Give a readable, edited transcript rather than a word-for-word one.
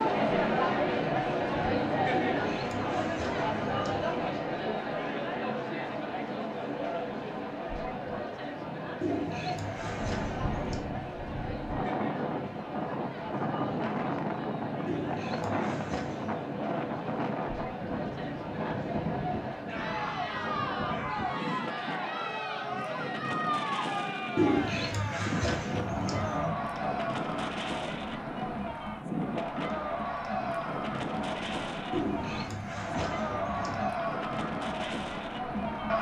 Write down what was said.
(no speech)